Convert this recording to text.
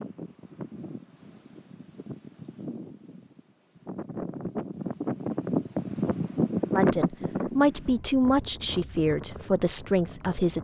London might be too much, she feared, for the strength of his